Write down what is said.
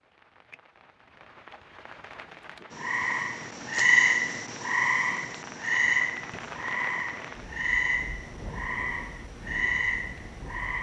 (no speech)